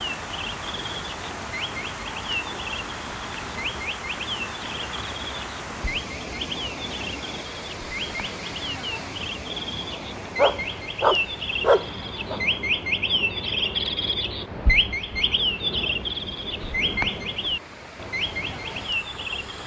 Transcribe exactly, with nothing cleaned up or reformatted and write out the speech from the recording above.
(no speech)